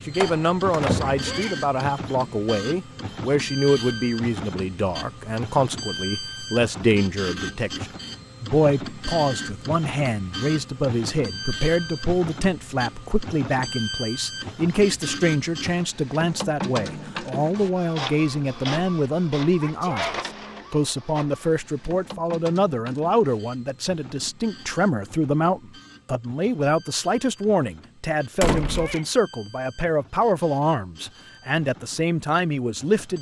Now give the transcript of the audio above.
She gave a number on a side street about a half block away, where she knew it would be reasonably dark, and consequently less danger of detection. Boyd paused with one hand raised above his head, prepared to pull the tent flap quickly back in place, in case the stranger chanced to glance that way, all the while gazing at the man with unbelieving eyes. Close upon the first report followed another and louder one that sent a distinct tremor through the mountain. Suddenly, without the slightest warning, Tad felt himself encircled by a pair of powerful arms, and at the same time he was lifted